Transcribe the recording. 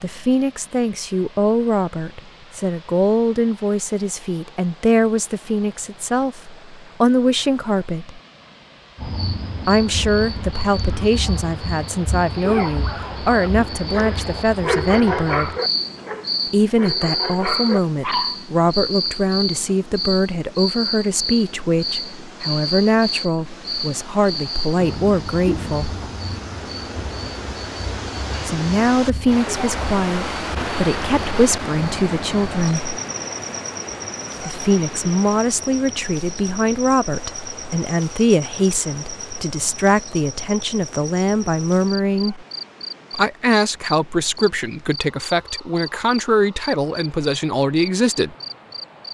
"The phoenix thanks you, O Robert," said a golden voice at his feet, and there was the phoenix itself, on the wishing carpet. "I'm sure the palpitations I've had since I've known you are enough to blanch the feathers of any bird." Even at that awful moment, Robert looked round to see if the bird had overheard a speech which, however natural, was hardly polite or grateful. So now the phoenix was quiet, but it kept whispering to the children. The phoenix modestly retreated behind Robert, and Anthea hastened to distract the attention of the lamb by murmuring, "I ask how prescription could take effect when a contrary title and possession already existed."